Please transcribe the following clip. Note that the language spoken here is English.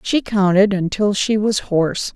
She counted until she was hoarse.